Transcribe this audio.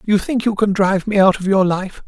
You think you can drive me out of your life?